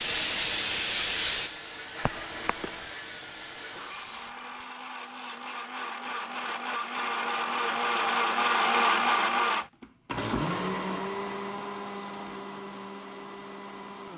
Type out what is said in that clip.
(no speech)